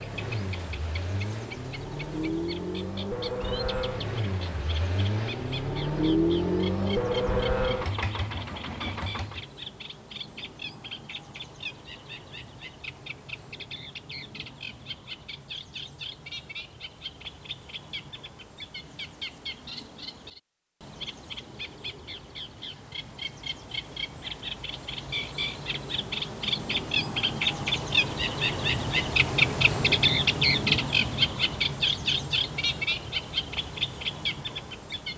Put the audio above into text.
(no speech)